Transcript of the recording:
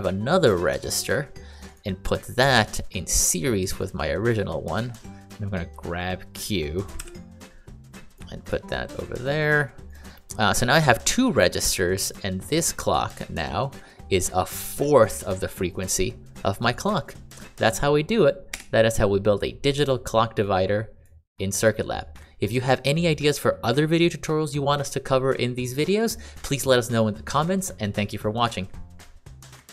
another register and put that in series with my original one. I'm going to grab Q and put that over there. So now I have 2 registers, and this clock now is 1/4 of the frequency of my clock. That's how we do it. That is how we build a digital clock divider in CircuitLab. If you have any ideas for other video tutorials you want us to cover in these videos, please let us know in the comments, and thank you for watching.